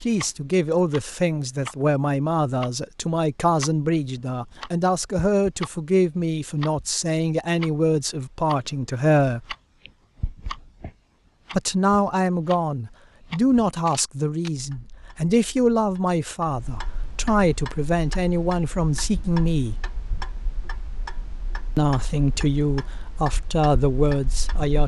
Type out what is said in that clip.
please to give all the things that were my mother's to my cousin Brigida, and ask her to forgive me for not saying any words of parting to her. But now I am gone. Do not ask the reason, and if you love my father, try to prevent anyone from seeking me. Nothing to you after the words I uttered.